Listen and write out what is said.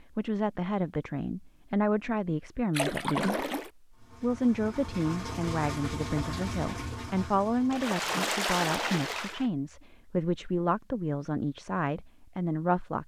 which was at the head of the train, and I would try the experiment at least. Wilson drove the team and wagon to the brink of the hill, and following my directions, we brought out some extra chains, with which we locked the wheels on each side, and then rough-locked